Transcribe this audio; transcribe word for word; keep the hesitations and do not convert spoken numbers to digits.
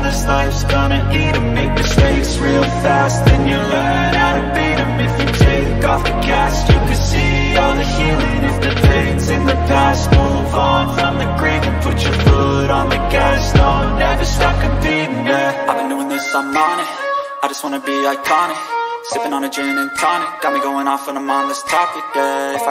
This life's gonna eat 'em, make mistakes real fast, then you learn how to beat 'em. If you take off the gas, you can see all the healing. If the pain's in the past, move on from the grieving. Put your foot on the gas, no, never stop competing, yeah. I've been doing this, I'm on it, I just wanna be iconic. Sipping on a gin and tonic, got me going off when I'm on this topic, yeah. If I